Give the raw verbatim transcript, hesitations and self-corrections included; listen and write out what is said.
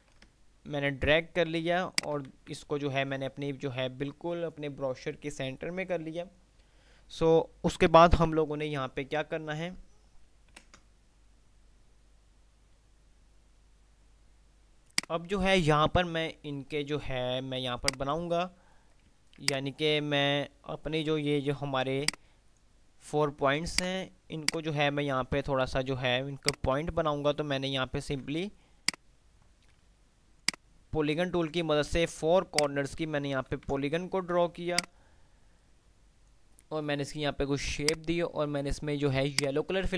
मैंने ड्रैग कर लिया और इसको जो है मैंने अपनी जो है बिल्कुल अपने ब्रोशर के सेंटर में कर लिया। सो so, उसके बाद हम लोगों ने यहाँ पे क्या करना है, अब जो है यहाँ पर मैं इनके जो है मैं यहाँ पर बनाऊँगा, यानी कि मैं अपनी जो ये जो हमारे फोर पॉइंट्स हैं इनको जो है मैं यहाँ पे थोड़ा सा जो है इनको पॉइंट बनाऊँगा। तो मैंने यहाँ पे सिंपली पॉलीगन टूल की मदद से फोर कॉर्नर्स की मैंने यहाँ पे पॉलीगन को ड्रॉ किया और मैंने इसकी यहाँ पे कुछ शेप दी और मैंने इसमें जो है येलो कलर